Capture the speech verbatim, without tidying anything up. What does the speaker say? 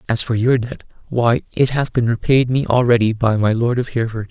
As for your debt, why, it hath been repaid me already by my Lord of Hereford.